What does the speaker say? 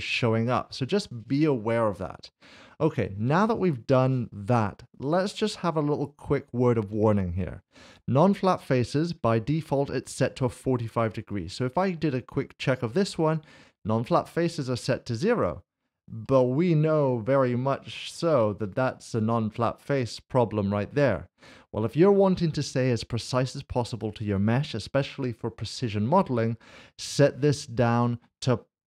showing up. So just be aware of that. Okay, now that we've done that, let's just have a little quick word of warning here. Non-flat faces, by default, it's set to a 45 degrees. So if I did a quick check of this one, non-flat faces are set to 0. But we know very much so that that's a non-flat face problem right there. Well, if you're wanting to stay as precise as possible to your mesh, especially for precision modeling, set this down to